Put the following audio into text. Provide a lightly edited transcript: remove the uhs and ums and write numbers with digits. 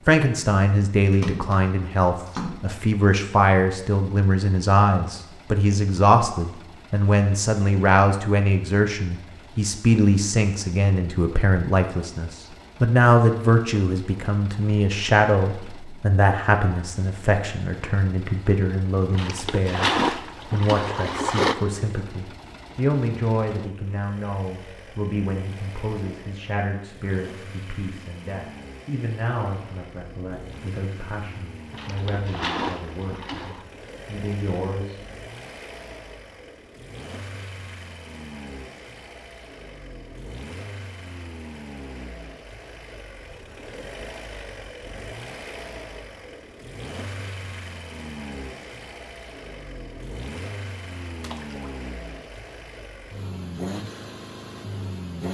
Frankenstein has daily declined in health. A feverish fire still glimmers in his eyes, but he is exhausted, and when suddenly roused to any exertion, he speedily sinks again into apparent lifelessness. But now that virtue has become to me a shadow, and that happiness and affection are turned into bitter and loathing despair, in what should I seek for sympathy? The only joy that he can now know will be when he composes his shattered spirit to peace and death. Even now I cannot recollect, without passion, my reverie of the work. It is yours.